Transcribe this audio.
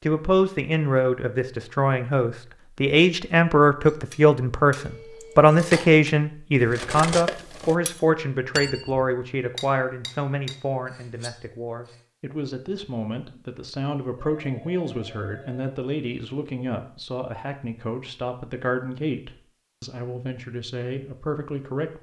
To oppose the inroad of this destroying host, the aged emperor took the field in person, but on this occasion, either his conduct or his fortune betrayed the glory which he had acquired in so many foreign and domestic wars. It was at this moment that the sound of approaching wheels was heard, and that the ladies, looking up, saw a hackney coach stop at the garden gate. I will venture to say, a perfectly correct